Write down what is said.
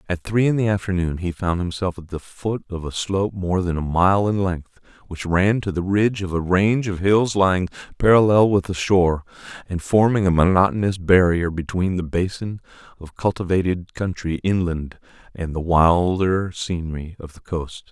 At 3 in the afternoon, he found himself at the foot of a slope more than a mile in length, which ran to the ridge of a range of hills lying parallel with the shore, and forming a monotonous barrier between the basin of cultivated country inland and the wilder scenery of the coast.